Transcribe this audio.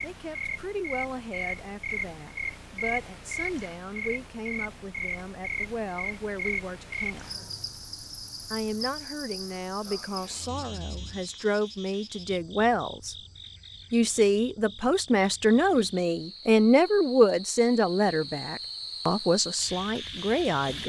They kept pretty well ahead after that, but at sundown we came up with them at the well where we were to camp. I am not hurting now because sorrow has drove me to dig wells. You see, the postmaster knows me and never would send a letter back. Was a slight, gray-eyed girl.